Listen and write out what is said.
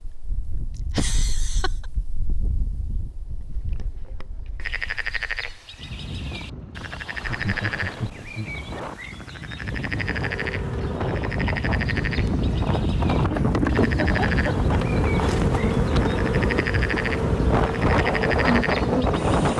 (no speech)